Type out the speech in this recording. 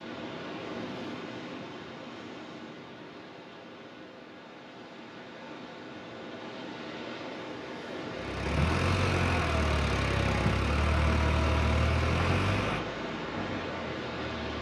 (no speech)